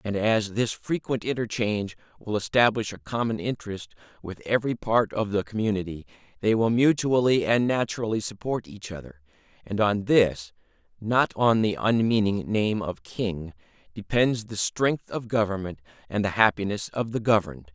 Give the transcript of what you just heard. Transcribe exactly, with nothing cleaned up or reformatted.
and as this frequent interchange will establish a common interest with every part of the community, they will mutually and naturally support each other. And on this, not on the unmeaning name of king, depends the strength of government and the happiness of the governed.